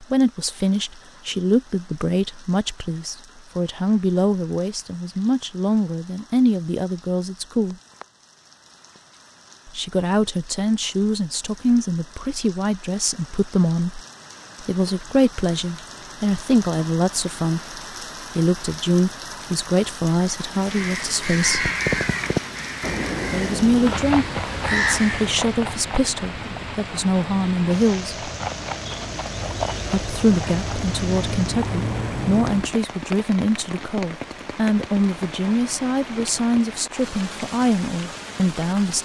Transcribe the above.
When it was finished, she looked at the braid, much pleased, for it hung below her waist and was much longer than any of the other girls at school. She got out her tan shoes and stockings and the pretty white dress and put them on. It was a great pleasure, and I think I'll have lots of fun. He looked at June, whose grateful eyes had hardly left his face. But he was merely drunk. He had simply shot off his pistol. That was no harm in the hills. Up through the gap and toward Kentucky, more entries were driven into the coal, and on the Virginia side were signs of stripping for iron ore, and down the